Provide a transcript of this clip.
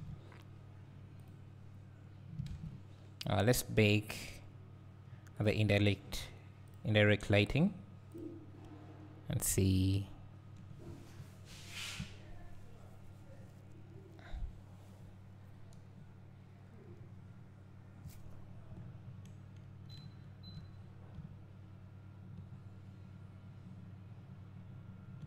Let's bake the indirect lighting and see.